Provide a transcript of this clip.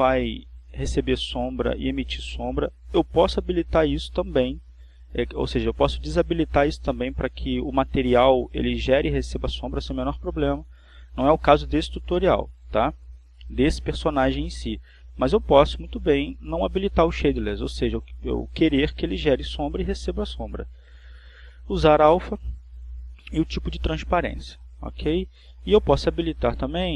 vai receber sombra e emitir sombra, eu posso habilitar isso também, ou seja, eu posso desabilitar isso também para que o material ele gere e receba sombra sem o menor problema. Não é o caso desse tutorial, tá? Desse personagem em si. Mas eu posso muito bem não habilitar o Shadeless, ou seja, eu querer que ele gere sombra e receba sombra. Usar alpha e o tipo de transparência, ok? E eu posso habilitar também